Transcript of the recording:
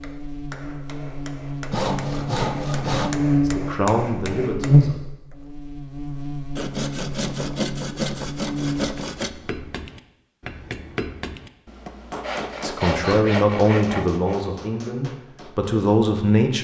It's the crown of the liberties. It's contrary not only to the laws of England, but to those of nature